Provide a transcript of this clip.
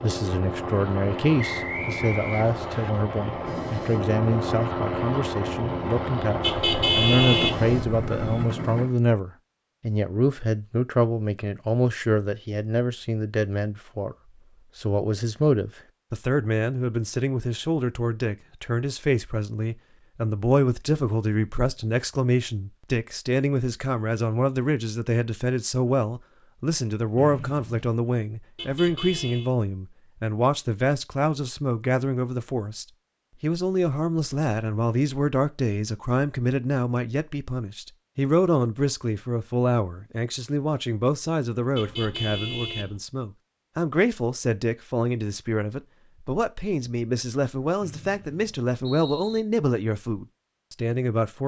"This is an extraordinary case," he said at last to Winterbourne, after examining himself by conversation, book, and touch, and learned that the craze about the elm was stronger than ever. And yet Rufe had no trouble making it almost sure that he had never seen the dead man before. So what was his motive? The third man, who had been sitting with his shoulder toward Dick, turned his face presently, and the boy with difficulty repressed an exclamation. Dick, standing with his comrades on one of the ridges that they had defended so well, listened to the roar of conflict on the wing, ever increasing in volume, and watched the vast clouds of smoke gathering over the forest. He was only a harmless lad, and while these were dark days, a crime committed now might yet be punished. He rode on briskly for a full hour, anxiously watching both sides of the road for a cabin or cabin smoke. "I'm grateful," said Dick, falling into the spirit of it, "but what pains me, Mrs. Leffingwell, is the fact that Mr. Leffingwell will only nibble at your food." Standing about 4